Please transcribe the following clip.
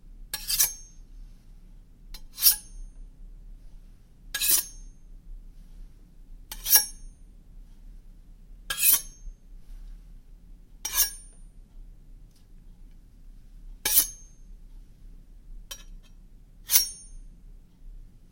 (no speech)